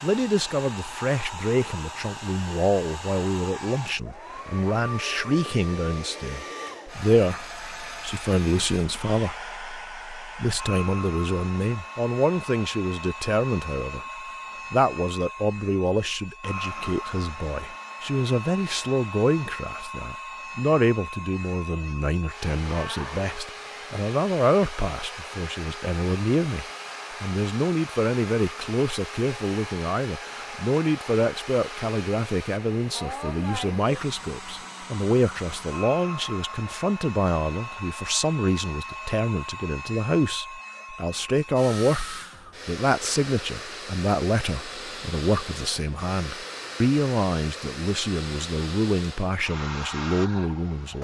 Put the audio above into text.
Lydia discovered the fresh break in the trunk room wall while we were at luncheon and ran shrieking downstairs. There, she found Lucien's father, this time under his own name. On one thing she was determined, however. That was that Aubrey Wallace should educate his boy. She was a very slow-going craft, that. Not able to do more than 9 or 10 knots at best, and another hour passed before she was anywhere near me. And there's no need for any very close or careful looking either. No need for expert calligraphic evidence or for the use of microscopes. On the way across the lawn, she was confronted by Arnold, who for some reason was determined to get into the house. I'll stake all I'm worth that that signature and that letter were the work of the same hand. Realised that Lucien was the ruling passion in this lonely woman's life.